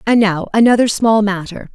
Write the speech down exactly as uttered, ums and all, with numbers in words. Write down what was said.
And now, another small matter.